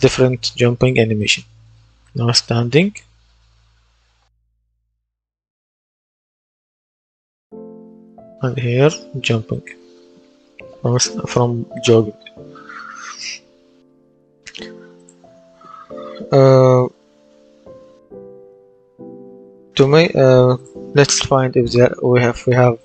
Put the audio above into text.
different jumping animation. Now standing. And here jumping from jogging. Let's find if we have